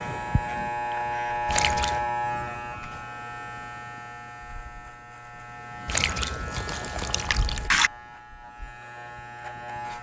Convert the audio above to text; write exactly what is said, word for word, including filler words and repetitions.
(no speech)